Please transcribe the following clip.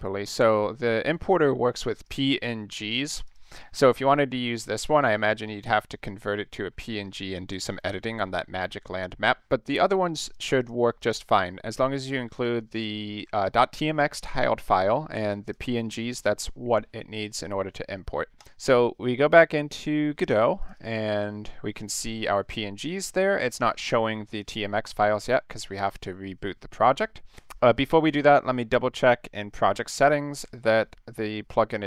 properly. So the importer works with PNGs. So if you wanted to use this one, I imagine you'd have to convert it to a PNG and do some editing on that Magic Land map. But the other ones should work just fine. As long as you include the .tmx tiled file and the PNGs, that's what it needs in order to import. So we go back into Godot and we can see our PNGs there. It's not showing the TMX files yet because we have to reboot the project. Before we do that, let me double check in project settings that the plugin